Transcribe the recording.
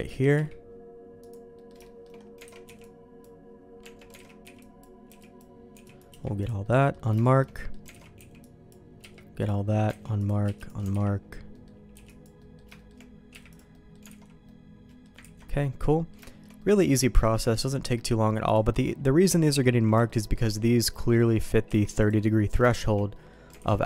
here. We'll get all that on mark. Get all that on mark, on mark. Okay, cool. Really easy process, doesn't take too long at all, but the reason these are getting marked is because these clearly fit the 30-degree threshold of